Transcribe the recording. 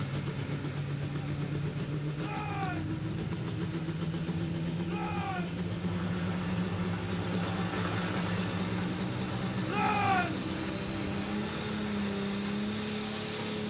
(no speech)